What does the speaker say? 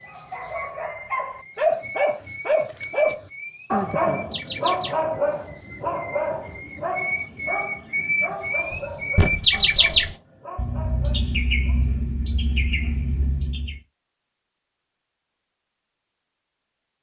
(no speech)